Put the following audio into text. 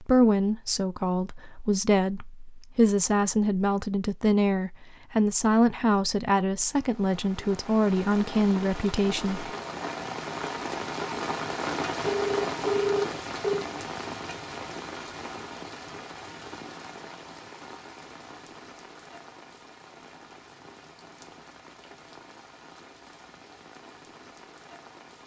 Berwin, so called, was dead, his assassin had melted into thin air, and the Silent House had added a second legend to its already uncanny reputation.